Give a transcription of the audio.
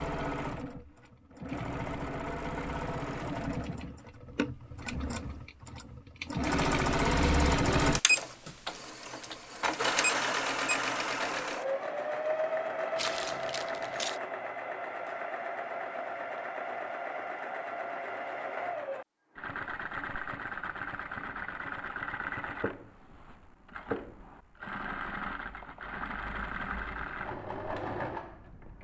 (no speech)